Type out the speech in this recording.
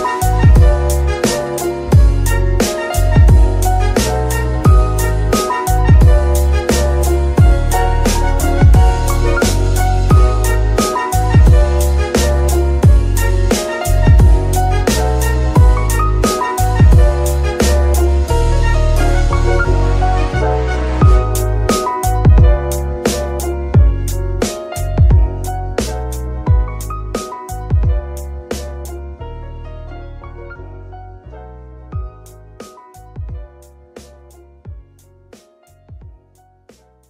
(no speech)